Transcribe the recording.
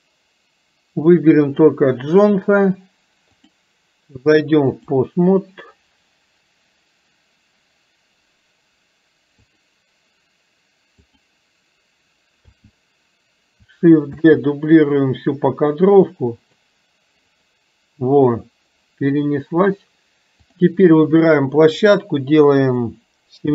Выберем только Джонса. Зайдем в постмод. Shift-D, дублируем всю покадровку. Вот, перенеслась. Теперь выбираем площадку, делаем